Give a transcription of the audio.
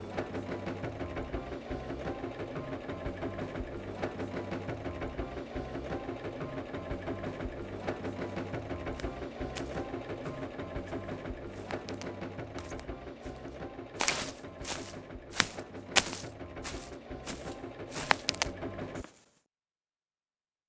(no speech)